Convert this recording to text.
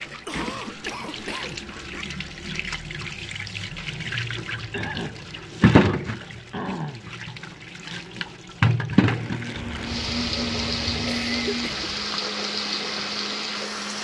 (no speech)